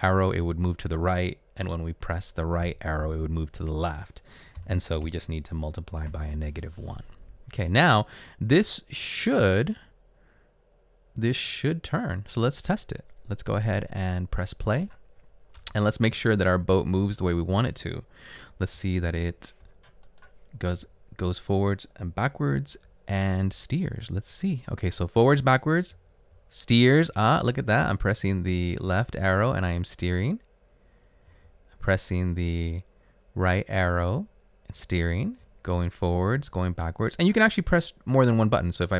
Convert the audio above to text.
arrow, it would move to the right. And when we press the right arrow, it would move to the left. And so we just need to multiply by a -1. Okay, now this should turn. So let's test it. Let's go ahead and press play. And let's make sure that our boat moves the way we want it to. Let's see that it goes forwards and backwards and steers. Let's see. Okay, so forwards, backwards, steers. Look at that. I'm pressing the left arrow and I am steering. Pressing the right arrow and steering, going forwards, going backwards. And you can actually press more than one button. So if I